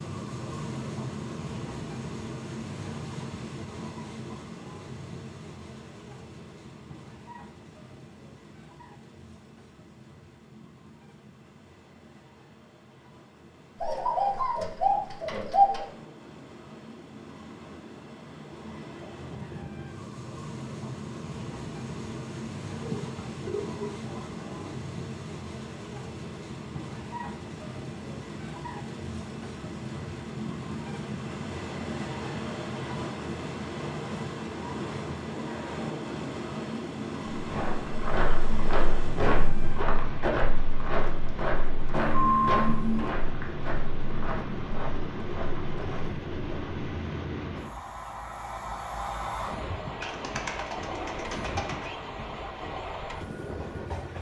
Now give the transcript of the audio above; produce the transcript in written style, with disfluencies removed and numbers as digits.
(no speech)